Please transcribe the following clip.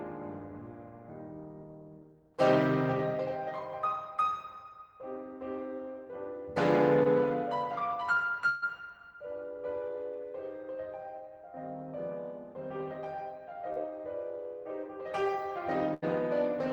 (no speech)